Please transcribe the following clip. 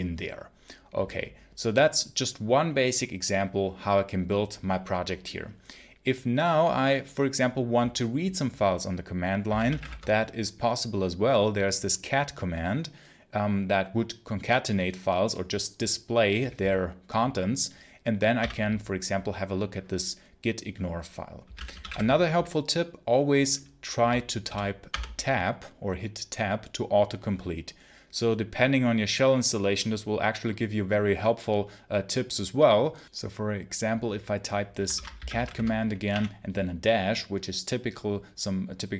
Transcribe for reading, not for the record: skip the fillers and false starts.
in there. Okay, so that's just one basic example how I can build my project here. If now I, for example, want to read some files on the command line, that is possible as well. There's this cat command that would concatenate files or just display their contents. And then I can, for example, have a look at this git ignore file. Another helpful tip, always try to type tab or hit tab to autocomplete. So depending on your shell installation, this will actually give you very helpful tips as well. So for example, if I type this cat command again and then a dash, which is typical